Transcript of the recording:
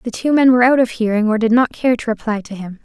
The two men were out of hearing or did not care to reply to him.